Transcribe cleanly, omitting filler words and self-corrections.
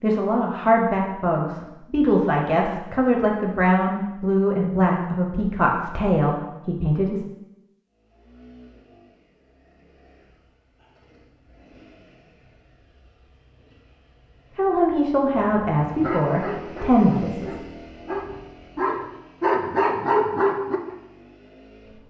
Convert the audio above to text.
There's a lot of hard-backed bugs. Beetles, I guess, colored like the brown, blue, and black of a peacock's tail. He painted his Tell him he shall have, as before, 10 kisses.